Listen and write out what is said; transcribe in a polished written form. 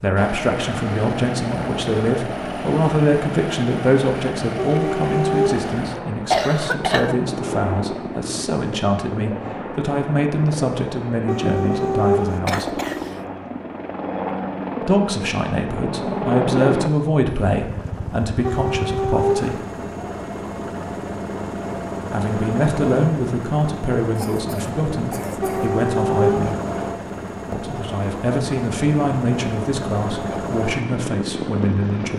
their abstraction from the objects among which they live, or rather their conviction that those objects have all come into existence in express subservience to fowls, has so enchanted me that I have made them the subject of many journeys at divers hours. Dogs of shy neighbourhoods I observe to avoid play, and to be conscious of poverty. Having been left alone with the cart of periwinkles and forgotten, he went off idly. Not that I have ever seen a feline matron of this class washing her face when in an intrusion.